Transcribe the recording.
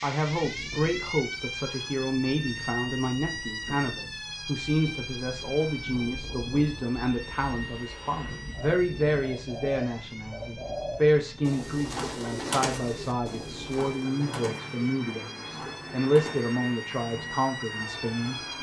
I have hopes, great hopes, that such a hero may be found in my nephew, Hannibal, who seems to possess all the genius, the wisdom, and the talent of his father. Very various is their nationality. Fair-skinned Greeks ran side by side with swarthy Negroes from Nubia, enlisted among the tribes conquered in Spain,